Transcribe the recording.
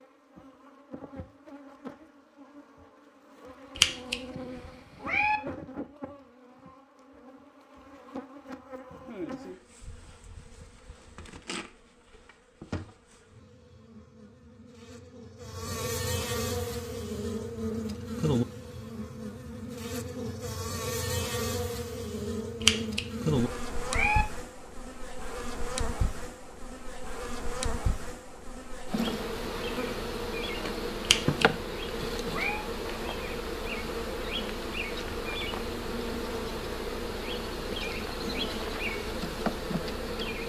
(no speech)